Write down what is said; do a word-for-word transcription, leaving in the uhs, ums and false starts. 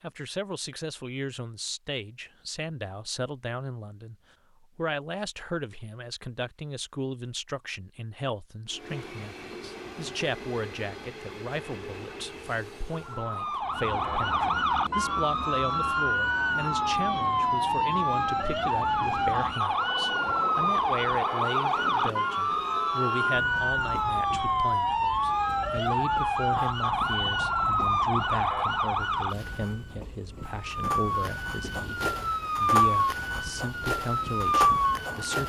After several successful years on the stage, Sandow settled down in London, where I last heard of him as conducting a school of instruction in health and strength methods. This chap wore a jacket that rifle bullets fired point blank failed to penetrate. This block lay on the floor, and his challenge was for anyone to pick it up with bare hands. I met Ware at Leuven, Belgium, where we had an all-night match with playing clubs. I laid before him my fears, and then drew back in order to let him get his passion over at his heat. Via simple calculation, the